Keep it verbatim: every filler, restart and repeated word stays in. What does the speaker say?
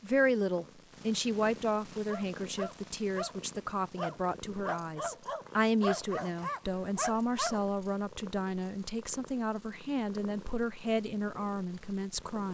"Very little," and she wiped off with her handkerchief the tears which the coughing had brought to her eyes. "I am used to it now, though," and saw Marcella run up to Dinah and take something out of her hand, and then put her head in her arm and commence crying.